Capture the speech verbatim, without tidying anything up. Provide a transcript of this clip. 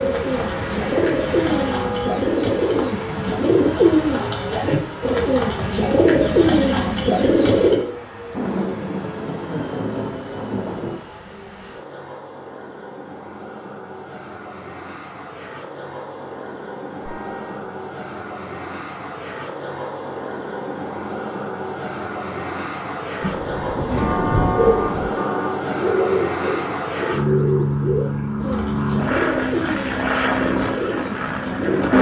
(no speech)